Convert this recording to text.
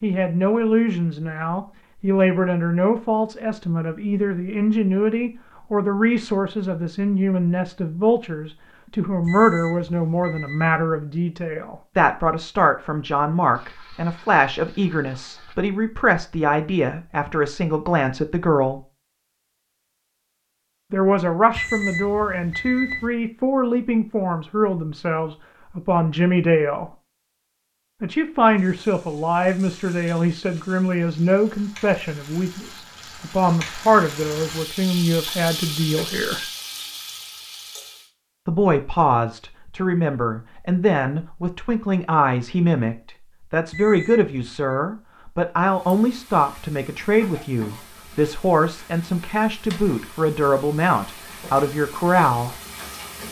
He had no illusions now. He labored under no false estimate of either the ingenuity or the resources of this inhuman nest of vultures, to whom murder was no more than a matter of detail. That brought a start from John Mark and a flash of eagerness, but he repressed the idea after a single glance at the girl. There was a rush from the door, and 2, 3, 4 leaping forms hurled themselves upon Jimmie Dale. "That you find yourself alive, Mr. Dale," he said grimly, "is no confession of weakness upon the part of those with whom you have had to deal here." The boy paused to remember, and then, with twinkling eyes, he mimicked, "That's very good of you, sir, but I'll only stop to make a trade with you. This horse and some cash to boot for a durable mount, out of your corral."